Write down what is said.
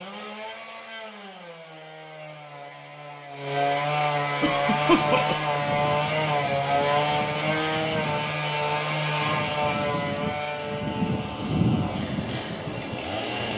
(no speech)